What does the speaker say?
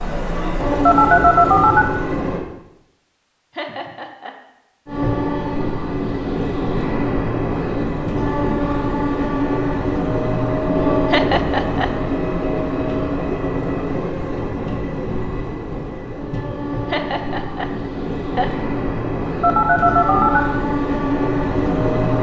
(no speech)